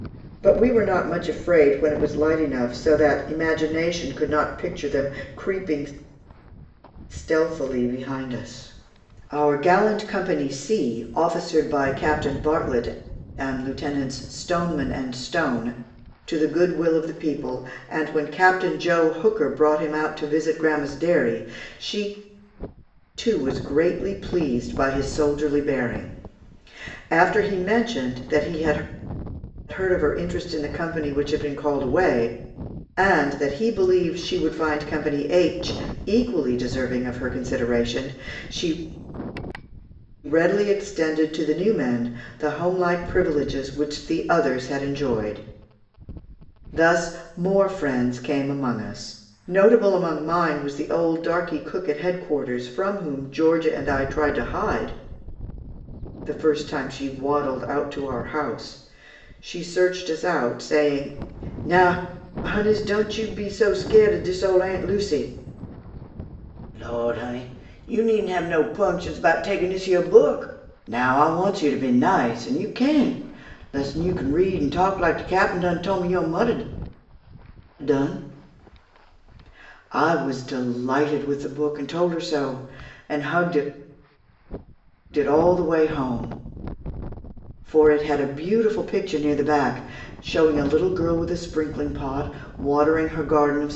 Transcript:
But we were not much afraid when it was light enough so that imagination could not picture them creeping stealthily behind us. Our gallant Company C, officered by Captain Bartlett and Lieutenants Stoneman and Stone, to the good will of the people, and when Captain Joe Hooker brought him out to visit Grandma's dairy, she too was greatly pleased by his soldierly bearing. After he mentioned that he had heard of her interest in the company which had been called away, and that he believed she would find Company H equally deserving of her consideration, she readily extended to the new men the homelike privileges which the others had enjoyed. Thus more friends came among us. Notable among mine was the old darky cook at headquarters, from whom Georgia and I tried to hide the first time she waddled out to our house. She searched us out, saying, "Now, honeys, don't you be so scared of this old Aunt Lucy." "Lord, honey, you needn't have no punctions about taking this here book. Now, I want you to be nice, and you can. Less'n you can read and talk like the captain done told me your mother done." I was delighted with the book and told her so, and hugged it all the way home, for it had a beautiful picture near the back, showing a little girl with a sprinkling pot, watering her garden of